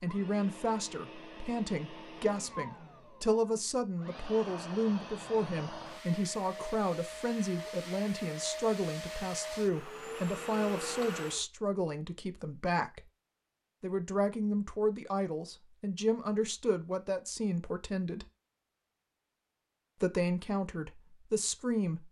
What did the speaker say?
and he ran faster, panting, gasping, till of a sudden the portals loomed before him, and he saw a crowd of frenzied Atlanteans struggling to pass through, and a file of soldiers struggling to keep them back. They were dragging them toward the idols, and Jim understood what that scene portended. That they encountered, the scream,